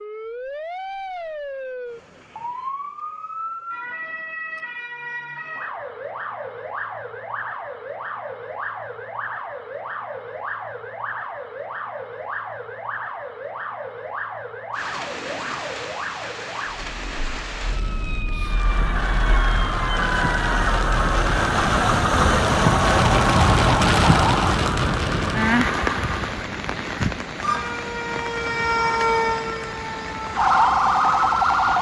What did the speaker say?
(no speech)